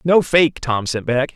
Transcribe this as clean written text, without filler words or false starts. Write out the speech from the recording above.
No fake, Tom sent back.